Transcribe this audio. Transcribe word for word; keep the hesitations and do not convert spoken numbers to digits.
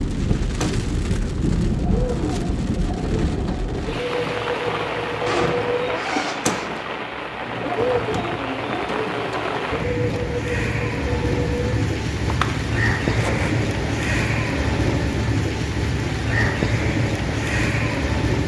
(no speech)